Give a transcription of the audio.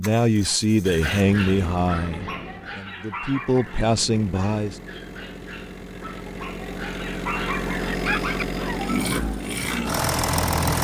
Now you see they hang me high, and the people passing by.